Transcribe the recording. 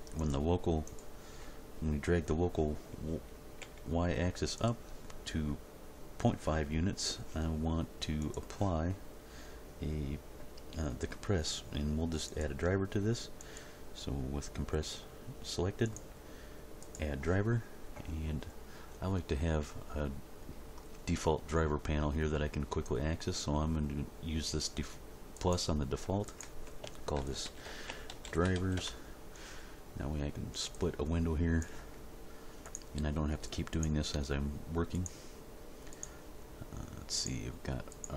when we drag the local y-axis up to 0.5 units, I want to apply the compress, and we'll just add a driver to this. So with compress selected, add driver, and I like to have a default driver panel here that I can quickly access, so I'm going to use this plus on the default, call this drivers. That way I can split a window here and I don't have to keep doing this as I'm working. Let's see, I've got